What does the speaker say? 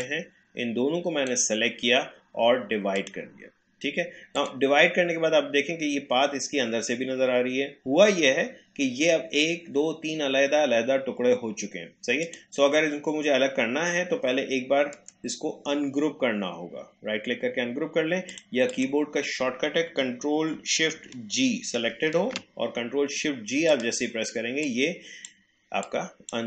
हैं, इन दोनों को मैंने सेलेक्ट किया और डिवाइड कर दिया। ठीक है, नाउ डिवाइड करने के बाद आप देखें कि ये पाथ इसके अंदर से भी नजर आ रही है। हुआ ये है कि ये अब 1 2 3 अलग-अलग टुकड़े हो चुके हैं। सही है, सो अगर इनको मुझे अलग करना है तो पहले एक बार इसको अनग्रुप करना होगा। राइट क्लिक करके अनग्रुप कर लें, या कीबोर्ड का शॉर्टकट है कंट्रोल शिफ्ट जी, सेलेक्टेड हो और कंट्रोल शिफ्ट जी आप जैसे ही प्रेस करेंगे ये आपका